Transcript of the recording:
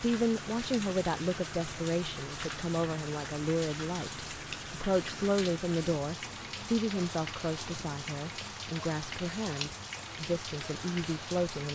Stephen, watching her with that look of desperation which had come over him like a lurid light, approached slowly from the door, seated himself close beside her, and grasped her hand, a distance of easy floating in